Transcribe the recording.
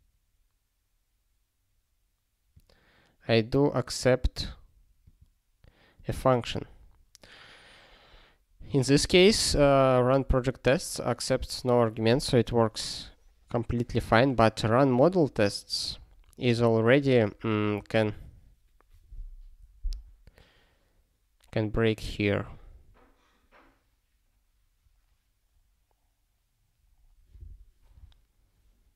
I do accept a function. In this case, run project tests accepts no arguments, so it works completely fine, but run model tests is already can break here.